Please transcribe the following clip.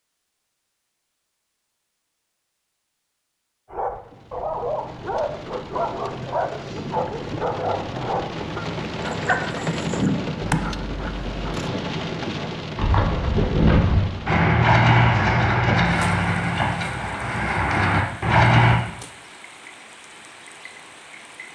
(no speech)